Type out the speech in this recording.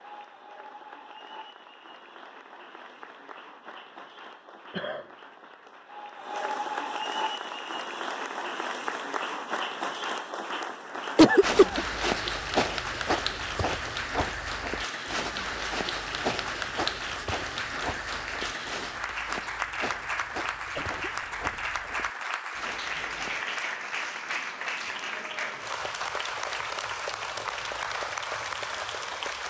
(no speech)